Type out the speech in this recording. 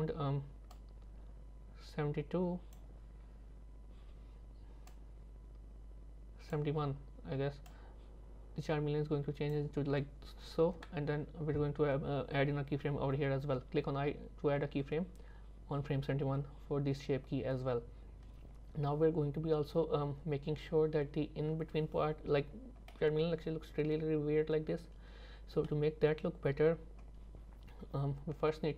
72, 71, I guess. The chart million is going to change it to like so, and then we're going to add in a keyframe over here as well. Click on I to add a keyframe on frame 71 for this shape key as well. Now we're going to be also making sure that the in between part, like chart million actually looks really weird like this. So to make that look better, we first need